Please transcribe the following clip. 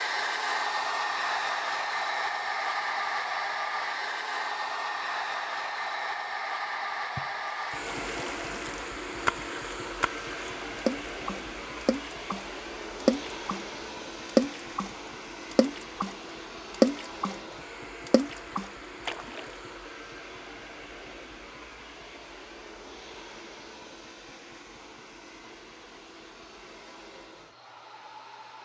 (no speech)